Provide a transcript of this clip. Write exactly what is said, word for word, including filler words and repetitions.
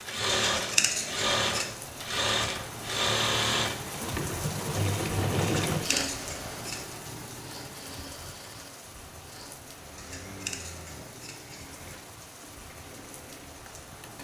(no speech)